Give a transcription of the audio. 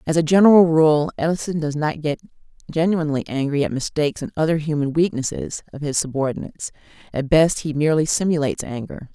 As a general rule, Edison does not get genuinely angry at mistakes and other human weaknesses of his subordinates. At best, he merely simulates anger.